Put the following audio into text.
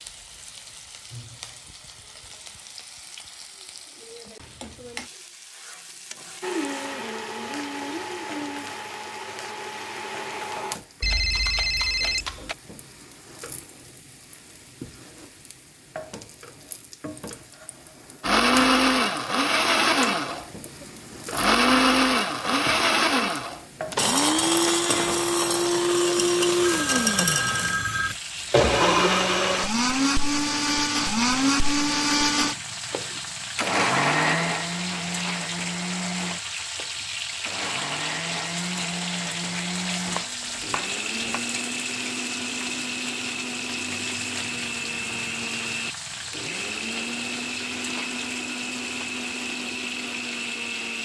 (no speech)